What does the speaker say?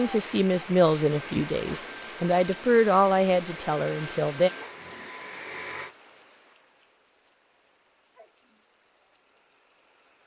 to see Miss Mills in a few days, and I deferred all I had to tell her until then.